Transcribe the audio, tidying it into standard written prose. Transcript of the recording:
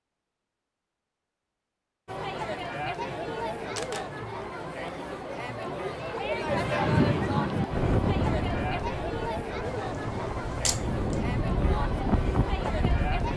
(no speech)